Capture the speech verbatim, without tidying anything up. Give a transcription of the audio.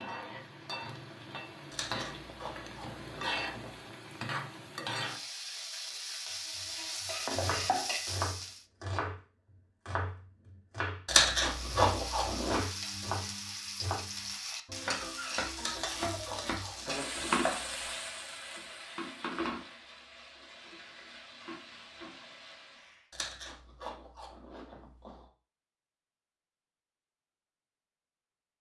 (no speech)